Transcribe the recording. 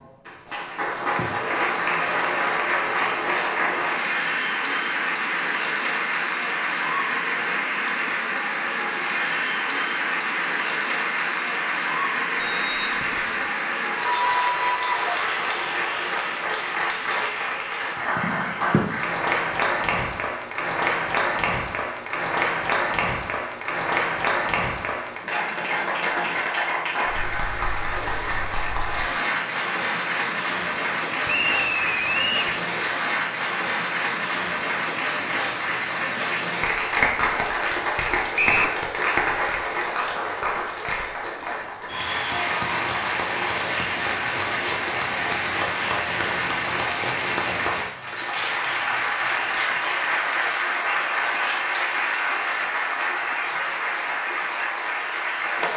(no speech)